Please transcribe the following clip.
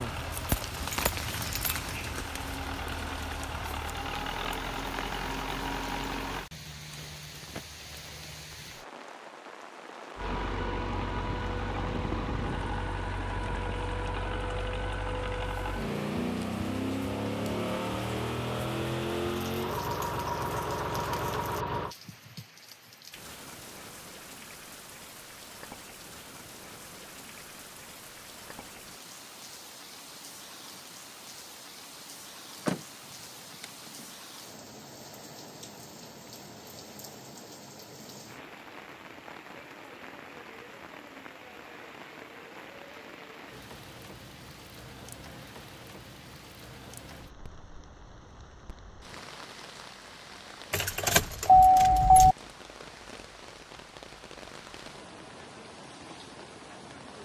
(no speech)